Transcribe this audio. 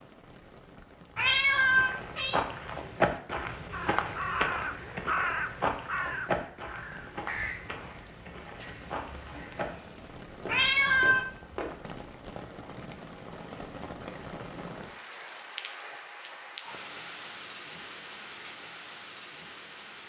(no speech)